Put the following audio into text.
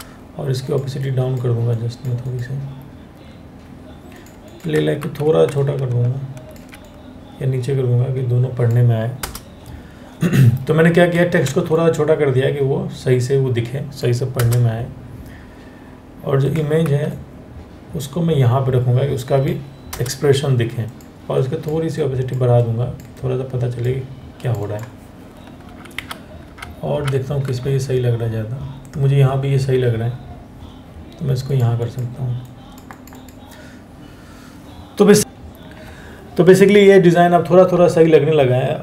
और इसकी opacity down कर दूंगा जस्ट में थोड़ी सी, ले लेके थोड़ा छोटा कर दूंगा या नीचे कर दूंगा कि दोनों पढ़ने में आए। तो मैंने क्या किया, टेक्स्ट को थोड़ा छोटा कर दिया कि वो सही से वो दिखे, सही से पढ़ने में आए। और जो इमेज है उसको मैं यहाँ पे रखूँगा कि उसका भी एक्सप्रेशन दिखे, और उसकी थोड़ी सी ऑपेसिटी बढ़ा दूंगा, थोड़ा सा पता चले क्या हो रहा है। और देखता हूँ किस पे ये सही लग रहा है ज़्यादा, तो मुझे यहाँ भी ये सही लग रहा है, तो मैं इसको यहाँ कर सकता हूँ। तो बेसिकली ये डिज़ाइन अब थोड़ा थोड़ा सही लगने लगा है।